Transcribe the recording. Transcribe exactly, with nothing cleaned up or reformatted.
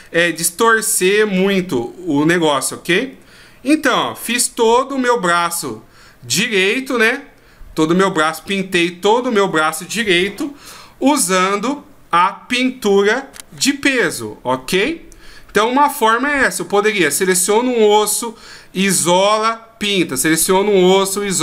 é, distorcer muito o negócio, ok? Então, ó, fiz todo o meu braço direito, né? Todo o meu braço, pintei todo o meu braço direito usando a pintura de peso, ok? Então uma forma é essa, eu poderia, seleciono um osso, isola, pinta, seleciono um osso, isola.